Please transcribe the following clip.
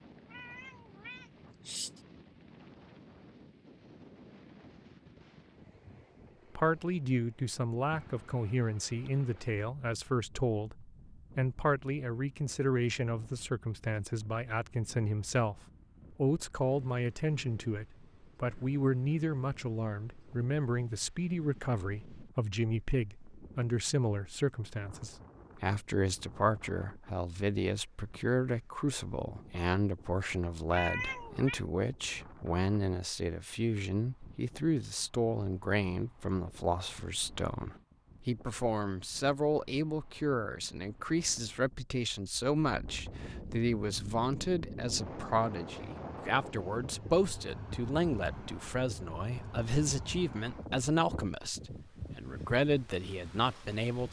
Partly due to some lack of coherency in the tale as first told, and partly a reconsideration of the circumstances by Atkinson himself. Oates called my attention to it, but we were neither much alarmed, remembering the speedy recovery of Jimmy Pigg under similar circumstances. After his departure, Helvidius procured a crucible and a portion of lead, into which, when in a state of fusion, he threw the stolen grain from the philosopher's stone. He performed several able cures and increased his reputation so much that he was vaunted as a prodigy. Afterwards boasted to Lenglet du Fresnoy of his achievement as an alchemist, and regretted that he had not been able